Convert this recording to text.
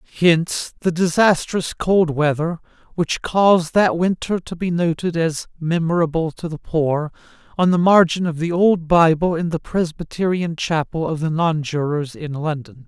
Hence the disastrous cold weather, which caused that winter to be noted as memorable to the poor, on the margin of the old Bible in the Presbyterian chapel of the Nonjurors in London.